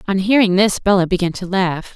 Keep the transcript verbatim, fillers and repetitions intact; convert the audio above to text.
On hearing this, Bella began to laugh.